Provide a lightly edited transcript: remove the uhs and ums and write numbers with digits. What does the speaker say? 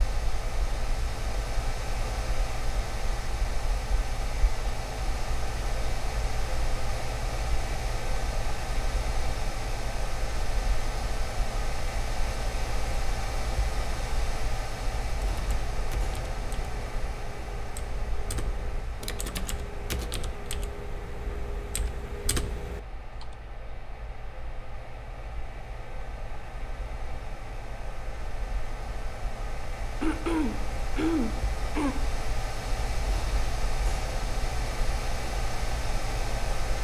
(no speech)